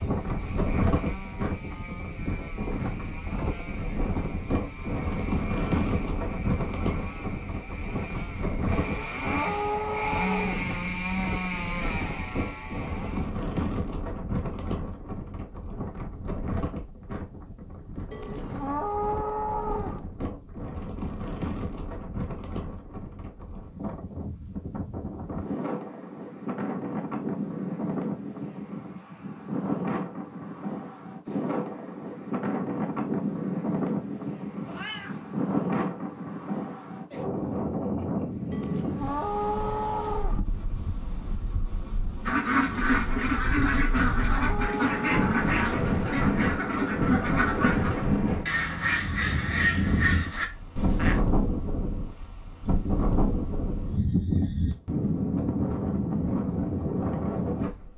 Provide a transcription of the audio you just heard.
(no speech)